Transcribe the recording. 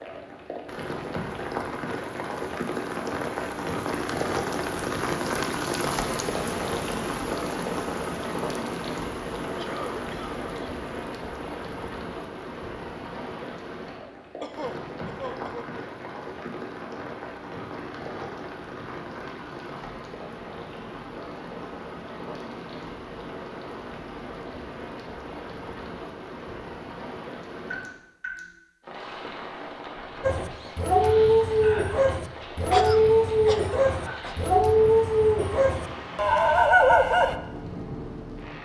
(no speech)